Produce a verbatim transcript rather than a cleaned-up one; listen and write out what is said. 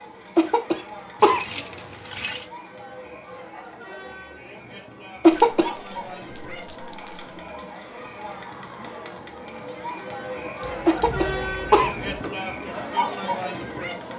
(no speech)